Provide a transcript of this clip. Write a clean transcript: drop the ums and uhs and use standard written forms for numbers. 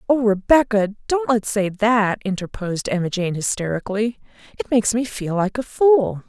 "Oh, Rebecca, don't let's say that," interposed Emma Jane hysterically. "It makes me feel like a fool."